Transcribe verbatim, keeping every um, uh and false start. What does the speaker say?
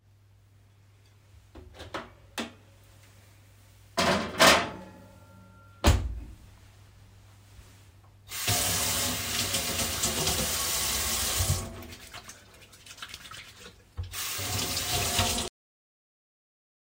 (no speech)